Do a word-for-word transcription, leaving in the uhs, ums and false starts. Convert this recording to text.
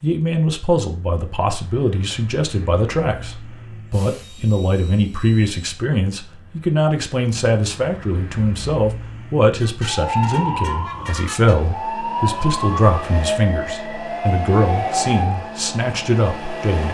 The ape-man was puzzled by the possibilities suggested by the tracks, but in the light of any previous experience, he could not explain satisfactorily to himself what his perceptions indicated. As he fell, his pistol dropped from his fingers, and the girl, seeing, snatched it up, dead.